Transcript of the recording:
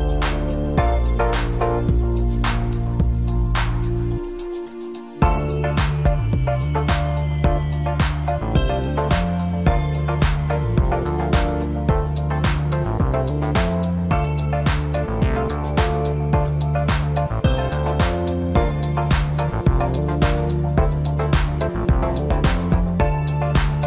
(no speech)